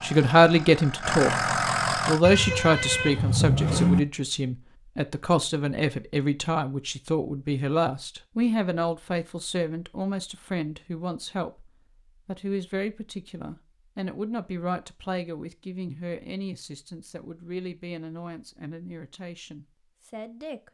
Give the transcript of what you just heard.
She could hardly get him to talk, although she tried to speak on subjects that would interest him at the cost of an effort every time which she thought would be her last. "We have an old faithful servant, almost a friend, who wants help, but who is very particular, and it would not be right to plague her with giving her any assistance that would really be an annoyance and an irritation," said Dick.